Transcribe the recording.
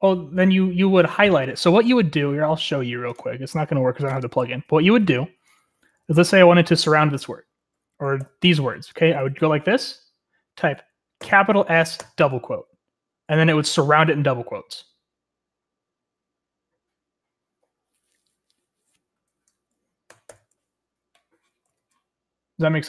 Oh, then you would highlight it. So what you would do here, I'll show you real quick. It's not going to work because I don't have the plugin. But what you would do is, let's say I wanted to surround this word or these words. Okay, I would go like this, type capital S double quote, and then it would surround it in double quotes. Does that make sense?